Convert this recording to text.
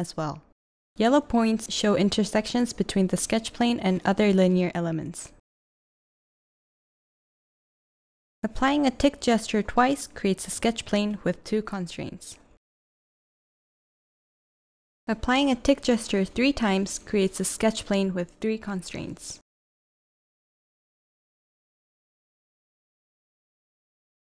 as well. Yellow points show intersections between the sketch plane and other linear elements. Applying a tick gesture twice creates a sketch plane with 2 constraints. Applying a tick gesture 3 times creates a sketch plane with 3 constraints.